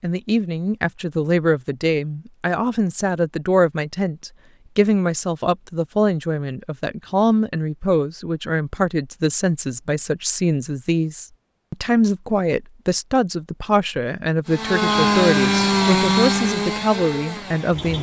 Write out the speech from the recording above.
In the evening, after the labor of the day, I often sat at the door of my tent, giving myself up to the full enjoyment of that calm and repose which are imparted to the senses by such scenes as these. In times of quiet, the studs of the Pasha and of the Turkish authorities, with the horses of the cavalry and of the